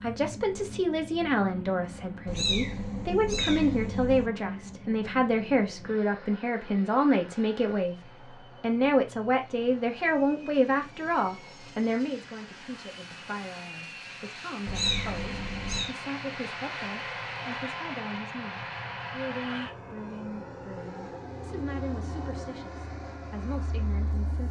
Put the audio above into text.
"I've just been to see Lizzie and Ellen," Doris said prettily. "They wouldn't come in here till they were dressed, and they've had their hair screwed up in hairpins all night to make it wave. And now it's a wet day, their hair won't wave after all, and their maid's going to pinch it with the fire iron. With Tom's, I suppose." He sat with his head bent and his head on his knee, brooding. Mrs. Madden was superstitious, as most ignorant and